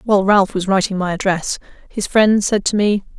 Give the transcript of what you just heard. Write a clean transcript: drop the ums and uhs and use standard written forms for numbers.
While Ralph was writing my address, his friend said to me,